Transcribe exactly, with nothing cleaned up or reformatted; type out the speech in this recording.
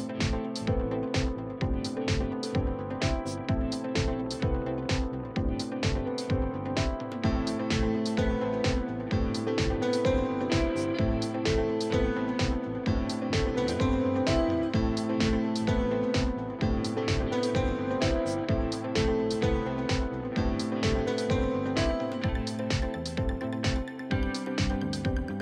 (no speech)